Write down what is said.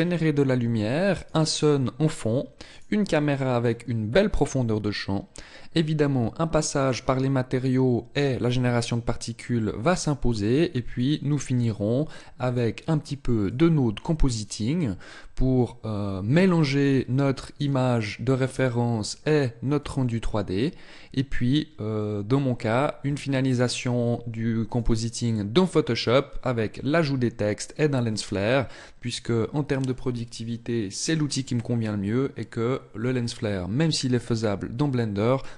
générer de la lumière, un sun en fond, une caméra avec une belle profondeur de champ. Évidemment, un passage par les matériaux et la génération de particules va s'imposer, et puis nous finirons avec un petit peu de node compositing pour mélanger notre image de référence et notre rendu 3D, et puis dans mon cas, une finalisation du compositing dans Photoshop avec l'ajout des textes et d'un lens flare, puisque en termes de productivité, c'est l'outil qui me convient le mieux, et que le lens flare, même s'il est faisable dans Blender,